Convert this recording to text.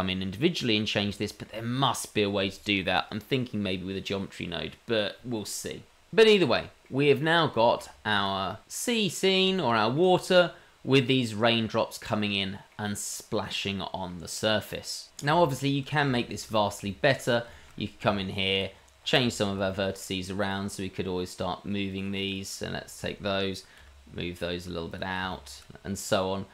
come in individually and change this, but there must be a way to do that. I'm thinking maybe with a geometry node, but we'll see. But either way, we have now got our sea scene or our water with these raindrops coming in and splashing on the surface. Now obviously you can make this vastly better. You could come in here, change some of our vertices around, so we could always start moving these. So let's take those, move those a little bit out, and so on.